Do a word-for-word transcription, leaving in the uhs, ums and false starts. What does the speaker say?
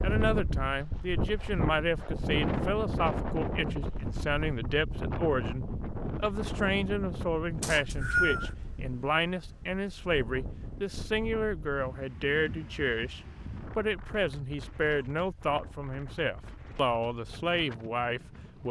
At another time, the Egyptian might have conceived a philosophical interest in sounding the depths and origin of the strange and absorbing passions which, in blindness and in slavery, this singular girl had dared to cherish, but at present he spared no thought from himself. Law, the slave wife,